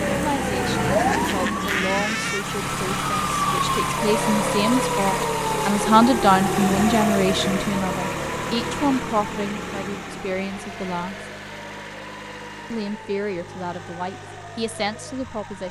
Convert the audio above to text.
Fertilisation involves a long social process which takes place in the same spot and is handed down from one generation to another, each one profiting by the experience of the last. Inferior to that of the whites, he assents to the proposition